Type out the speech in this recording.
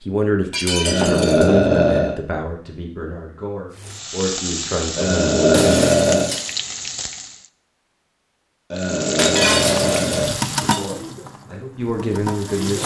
He wondered if Julius really had the power to beat Bernard Gore, or if he was trying to... I hope you were giving him good news.